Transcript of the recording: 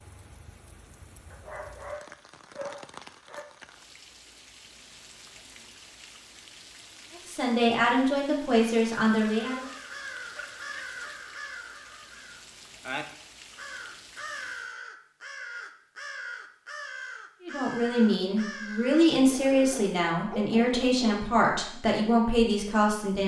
Sunday, Adam joined the Poizers on their way out. You don't really mean, really and seriously now, an irritation apart, that you won't pay these costly damages.